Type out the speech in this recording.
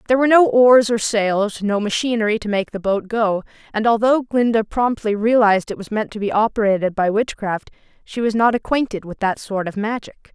There were no oars or sails, no machinery to make the boat go, and although Glinda promptly realized it was meant to be operated by witchcraft, she was not acquainted with that sort of magic.